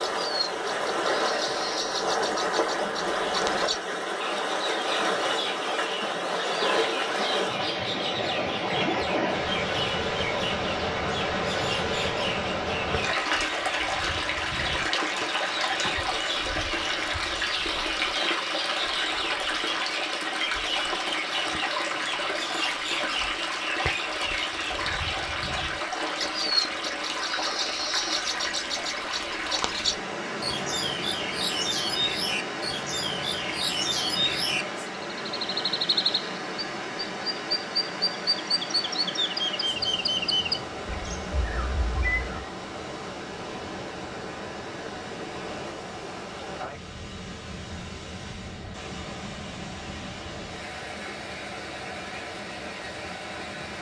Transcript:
(no speech)